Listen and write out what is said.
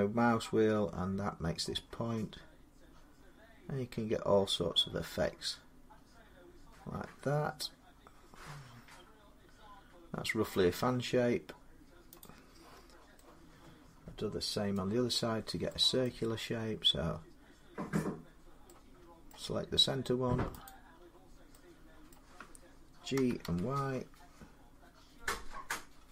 mouse wheel, and that makes this point, and you can get all sorts of effects like that. That's roughly a fan shape. I've done the same on the other side to get a circular shape, so select the center one, G and Y,